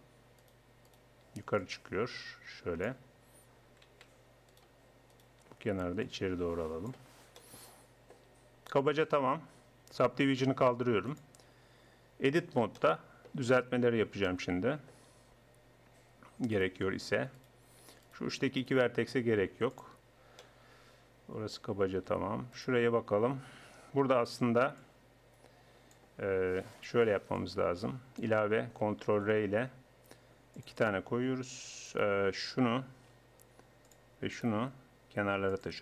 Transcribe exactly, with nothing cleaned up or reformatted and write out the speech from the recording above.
yukarı çıkıyor. Şöyle. Bu kenarı da içeri doğru alalım. Kabaca tamam. Subdivision'ı kaldırıyorum. Edit modda düzeltmeleri yapacağım şimdi. Gerekiyor ise. Şu uçtaki iki vertex'e gerek yok. Orası kabaca tamam. Şuraya bakalım. Burada aslında e, şöyle yapmamız lazım. İlave Ctrl R ile iki tane koyuyoruz. E, şunu ve şunu kenarlara taşıyoruz.